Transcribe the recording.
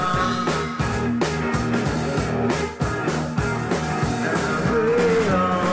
(no speech)